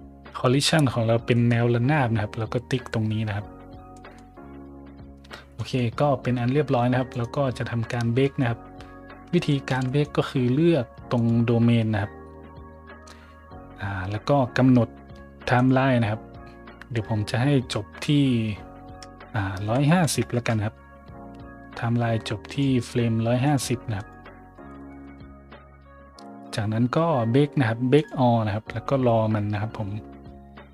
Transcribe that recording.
collision ของเราเป็นแนวระนาบนะครับเราก็ติ๊กตรงนี้นะครับโอเคก็เป็นอันเรียบร้อยนะครับแล้วก็จะทำการเบรกนะครับวิธีการเบรกก็คือเลือกตรงโดเมนนะครับแล้วก็กำหนดไทม์ไลน์นะครับเดี๋ยวผมจะให้จบที่150แล้วกันครับไทม์ไลน์จบที่เฟรม150นะครับจากนั้นก็เบรกนะครับเบรกออนะครับแล้วก็รอมันนะครับผม